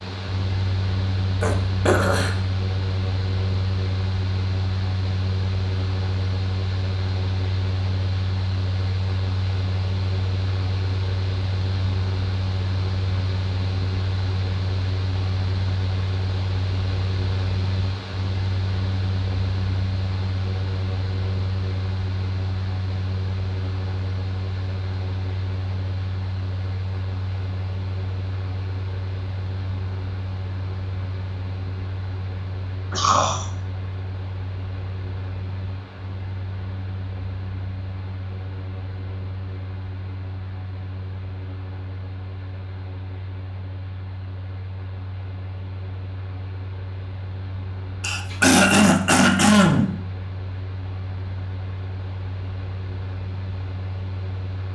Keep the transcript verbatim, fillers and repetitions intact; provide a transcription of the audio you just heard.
(no speech)